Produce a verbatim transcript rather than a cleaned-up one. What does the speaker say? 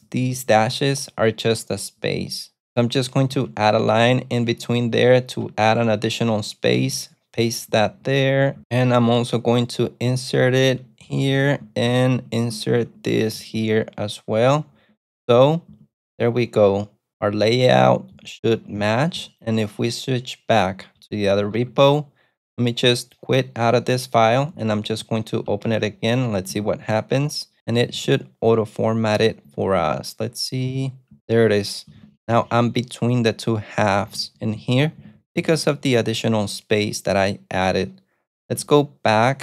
these dashes are just a space. So I'm just going to add a line in between there to add an additional space. Paste that there. And I'm also going to insert it here and insert this here as well. So there we go. Our layout should match. And if we switch back to the other repo, let me just quit out of this file and I'm just going to open it again. Let's see what happens. And it should auto format it for us. Let's see. There it is. Now I'm between the two halves in here because of the additional space that I added. Let's go back